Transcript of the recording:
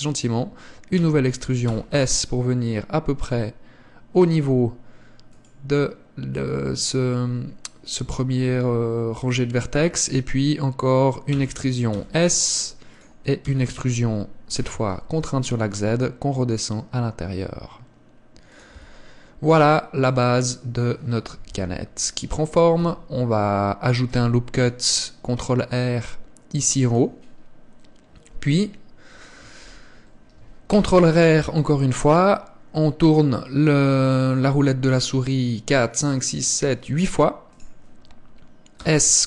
gentiment une nouvelle extrusion S pour venir à peu près au niveau de ce premier rangée de vertex, et puis encore une extrusion S et une extrusion cette fois contrainte sur l'axe Z qu'on redescend à l'intérieur. Voilà la base de notre canette qui prend forme. On va ajouter un loop cut, CTRL R ici en haut, puis CTRL R encore une fois. On tourne la roulette de la souris 4, 5, 6, 7, 8 fois. S,